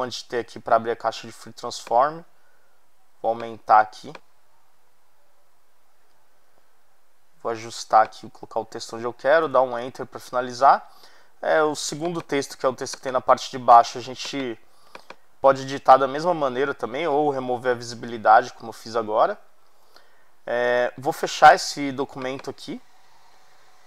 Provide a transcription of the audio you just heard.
onde ter aqui para abrir a caixa de Free Transform. Vou aumentar aqui. Vou ajustar aqui, colocar o texto onde eu quero, dar um Enter para finalizar. O segundo texto, que é o texto que tem na parte de baixo, a gente pode editar da mesma maneira também, ou remover a visibilidade, como eu fiz agora. Vou fechar esse documento aqui.